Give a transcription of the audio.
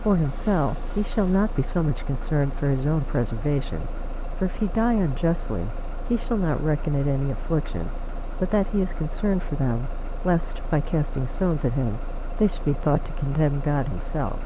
For himself he shall not be so much concerned for his own preservation. For if he die unjustly, he shall not reckon it any affliction, but that he is concerned for them, lest by casting stones at him they should be thought to condemn God himself.